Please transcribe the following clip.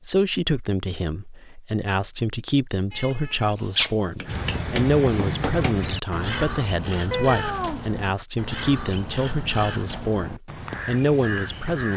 So she took them to him, and asked him to keep them till her child was born. And no one was present at the time but the headman's wife, and asked him to keep them till her child was born. And no one was present